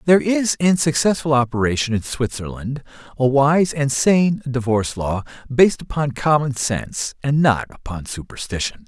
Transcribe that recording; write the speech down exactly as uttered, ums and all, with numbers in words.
There is in successful operation in Switzerland a wise and sane divorce law based upon common sense and not upon superstition.